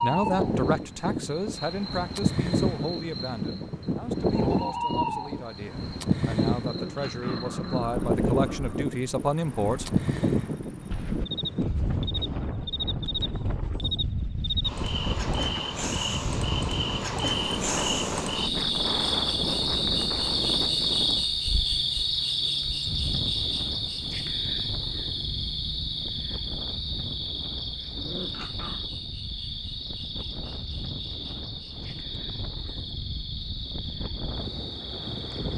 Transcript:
Now that direct taxes had in practice been so wholly abandoned as to be almost an obsolete idea, and now that the treasury was supplied by the collection of duties upon imports,